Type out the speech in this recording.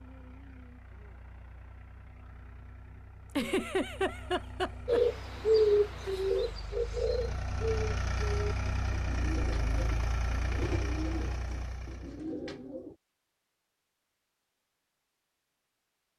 (no speech)